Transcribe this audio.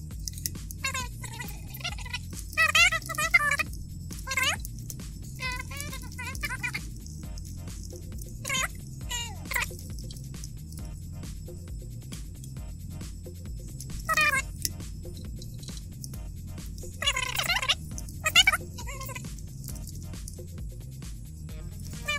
(no speech)